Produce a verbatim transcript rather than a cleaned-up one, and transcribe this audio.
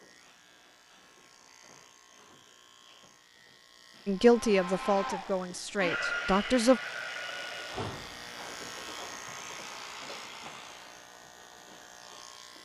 I'm guilty of the fault of going straight. Doctors of...